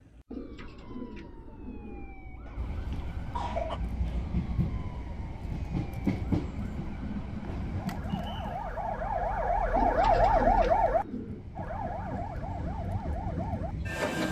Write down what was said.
(no speech)